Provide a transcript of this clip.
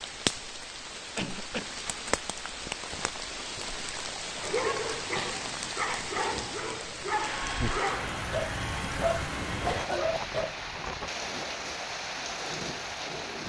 (no speech)